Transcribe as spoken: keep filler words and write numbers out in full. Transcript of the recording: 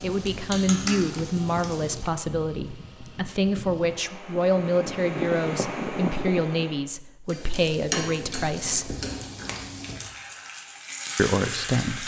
it would become imbued with marvelous possibility, a thing for which royal military bureaus, imperial navies, would pay a great price. Or extend.